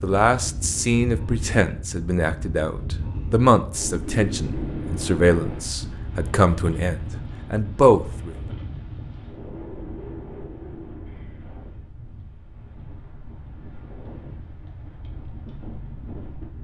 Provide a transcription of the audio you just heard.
The last scene of pretense had been acted out. The months of tension and surveillance had come to an end, and both